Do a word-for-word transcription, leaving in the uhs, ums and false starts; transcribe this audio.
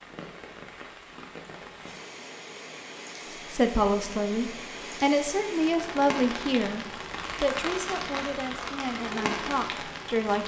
said Paula slowly. "And it certainly is lovely here. But Teresa ordered us in at nine o'clock.